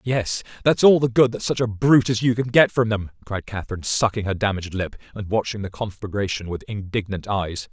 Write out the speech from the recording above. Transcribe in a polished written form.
"Yes, that's all the good that such a brute as you can get from them," cried Catherine, sucking her damaged lip and watching the conflagration with indignant eyes.